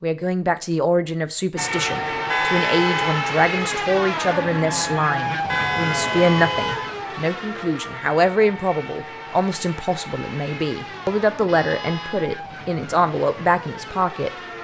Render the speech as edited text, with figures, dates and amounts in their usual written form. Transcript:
We are going back to the origin of superstition, to an age when dragons tore each other in their slime. We must fear nothing. No conclusion, however improbable, almost impossible it may be. He folded up the letter and put it in its envelope back in his pocket.